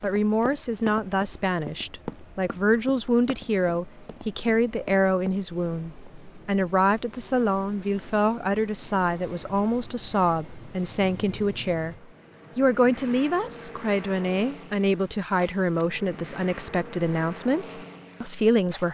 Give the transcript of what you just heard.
But remorse is not thus banished. Like Virgil's wounded hero, he carried the arrow in his wound. And arrived at the salon, Villefort uttered a sigh that was almost a sob, and sank into a chair. "You are going to leave us?" cried Renée, unable to hide her emotion at this unexpected announcement. His feelings were